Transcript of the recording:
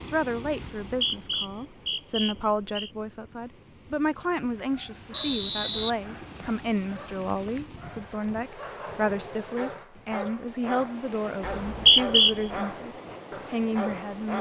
"It's rather late for a business call," said an apologetic voice outside, "but my client was anxious to see you without delay." "Come in, Mr. Lawley," said Thorndyke, rather stiffly, and, as he held the door open, the two visitors entered, hanging her head in the